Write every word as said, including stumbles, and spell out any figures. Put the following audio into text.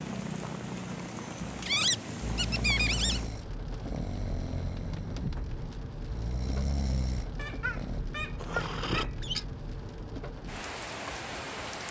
(no speech)